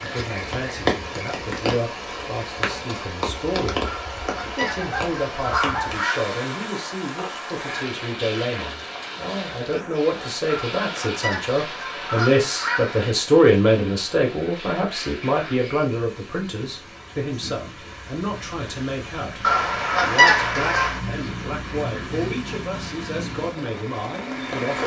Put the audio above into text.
Because they fancied him, perhaps the boy fast asleep in the storeroom. Let him hold up our feet to be shod, and we will see which foot it is we go lame on. I don't know what to say to that, said Sancho, unless that the historian made a mistake, or perhaps it might be a blunder of the printers, to himself, and not try to make out white black and black white, for each of us is as God made him. I, philosopher,